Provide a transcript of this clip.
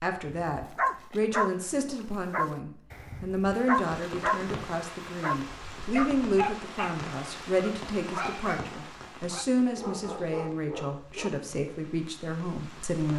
After that, Rachel insisted upon going, and the mother and daughter returned across the green, leaving Luke at the farmhouse ready to take his departure as soon as Mrs. Ray and Rachel should have safely reached their home, sitting room.